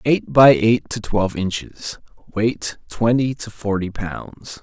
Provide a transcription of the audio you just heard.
8 by 8 to 12 inches. Weight 20 to 40 pounds.